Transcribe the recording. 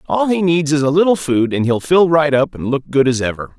All he needs is a little food and he'll fill right up and look good as ever.